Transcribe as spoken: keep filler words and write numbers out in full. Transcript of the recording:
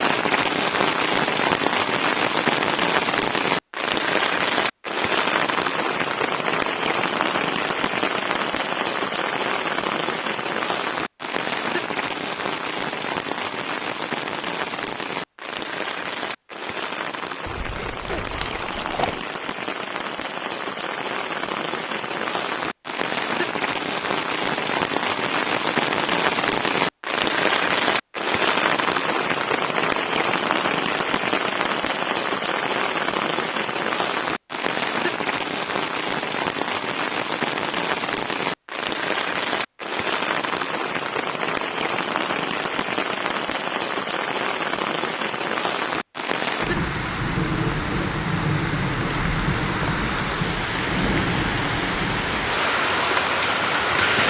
(no speech)